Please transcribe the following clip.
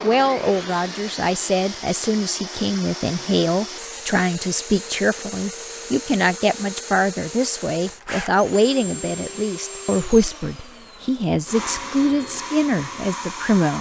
"Well, Old Rogers," I said, as soon as he came within hail, trying to speak cheerfully, "you cannot get much farther this way without waiting a bit at least." Or whispered, "He has excluded Skinner as the criminal.